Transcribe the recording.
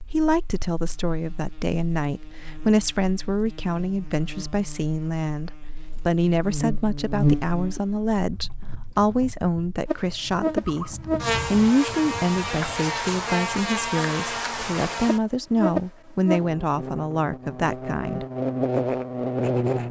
He liked to tell the story of that day and night when his friends were recounting adventures by sea and land, but he never said much about the hours on the ledge, always owned that Chris shot the beast, and usually ended by safely advising his hearers to let their mothers know when they went off on a lark of that kind.